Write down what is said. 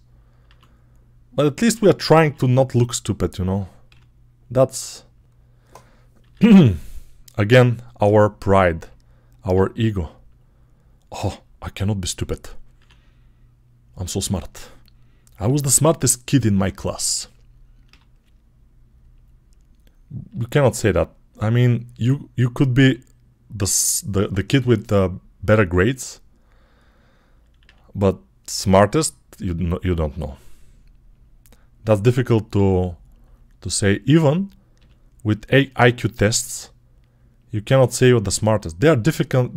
But at least we are trying to not look stupid, you know. That's again our pride, our ego. Oh, I cannot be stupid. I'm so smart. I was the smartest kid in my class. You cannot say that. I mean, you could be the kid with better grades, but smartest, you don't know. That's difficult to say. Even with IQ tests, you cannot say you're the smartest. They are difficult.